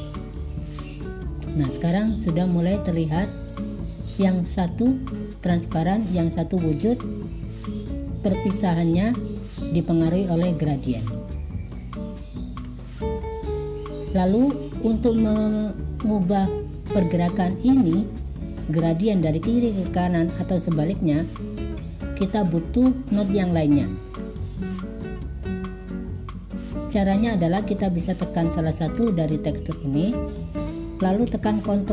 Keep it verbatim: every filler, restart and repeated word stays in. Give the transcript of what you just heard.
Nah, sekarang sudah mulai terlihat yang satu transparan, yang satu wujud. Perpisahannya dipengaruhi oleh gradien. Lalu untuk mengubah pergerakan ini, gradien dari kiri ke kanan atau sebaliknya, kita butuh node yang lainnya. Caranya adalah kita bisa tekan salah satu dari tekstur ini, lalu tekan Ctrl